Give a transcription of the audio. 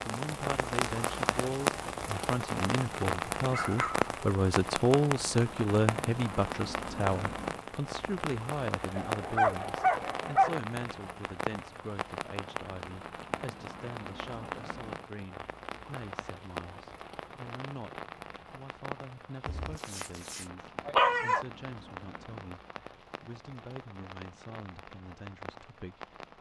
In one part of the ancient wall, confronting the inner court of the castle, arose a tall, circular, heavy buttressed tower, considerably higher than the other buildings, and so mantled with a dense growth of aged ivy as to stand the shaft of solid green, nay, 7 miles. I know not, for my father had never spoken of these things, and Sir James would not tell me. Wisdom bade him remain silent upon the dangerous topic,